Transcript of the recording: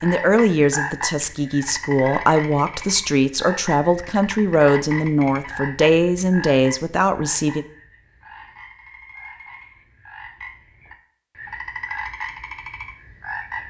In the early years of the Tuskegee School, I walked the streets or traveled country roads in the north for days and days without receiving